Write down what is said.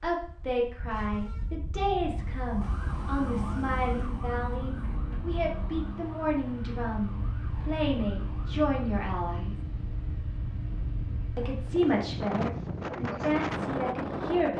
Up they cry, the day has come. On the smiling valleys, we have beat the morning drum. Playmate, join your allies. I could see much better, and fancied I could hear